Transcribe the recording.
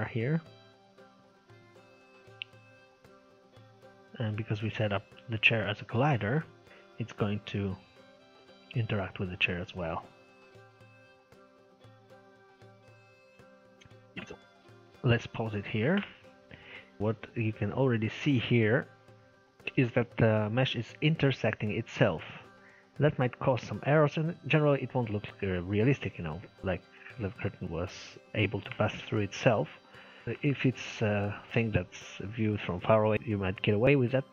here. And because we set up the chair as a collider, it's going to interact with the chair as well. So let's pause it here. What you can already see here is that the mesh is intersecting itself. That might cause some errors, and generally it won't look realistic, you know, like the curtain was able to pass through itself. If it's a thing that's viewed from far away, you might get away with that.